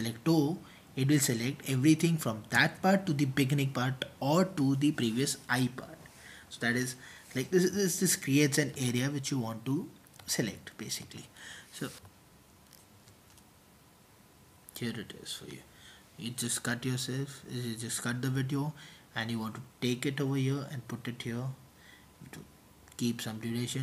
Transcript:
select O, it will select everything from that part to the beginning part or to the previous I part. So that is like this creates an area which you want to select basically. So here it is for you. You just cut yourself, you just cut the video and you want to take it over here and put it here to keep some duration.